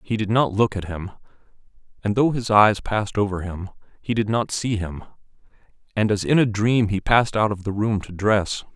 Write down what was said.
He did not look at him, and though his eyes passed over him, he did not see him, and as in a dream he passed out of the room to dress.